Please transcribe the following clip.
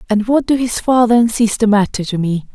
And what do his father and sister matter to me?